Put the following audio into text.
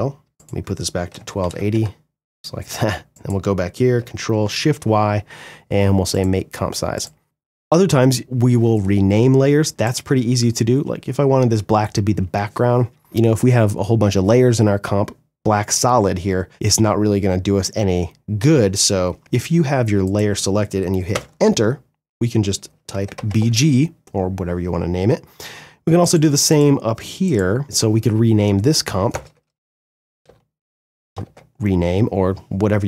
Let me put this back to 1280, just like that. And we'll go back here, Control-Shift-Y, and we'll say make comp size. Other times we will rename layers. That's pretty easy to do. Like if I wanted this black to be the background, you know, if we have a whole bunch of layers in our comp, black solid here is not really going to do us any good. So if you have your layer selected and you hit enter, we can just type BG or whatever you want to name it. We can also do the same up here. So we could rename this comp, rename or whatever